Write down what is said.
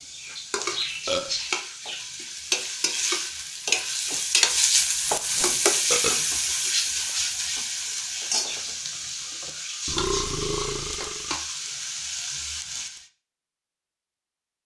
(no speech)